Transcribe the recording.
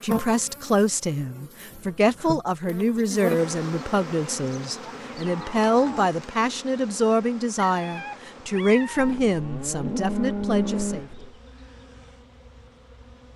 She pressed close to him, forgetful of her new reserves and repugnances, and impelled by the passionate, absorbing desire to wring from him some definite pledge of safety.